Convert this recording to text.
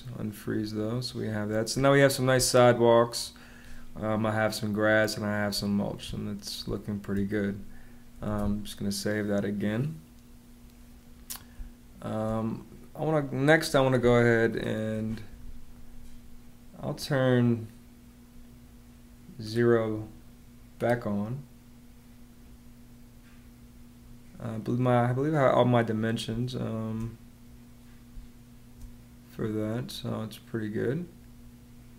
Unfreeze those. So we have that. So now we have some nice sidewalks. I have some grass and I have some mulch, and it's looking pretty good. I'm just going to save that again. Next I want to go ahead and I'll turn 0 back on. I believe I have all my dimensions for that, so it's pretty good.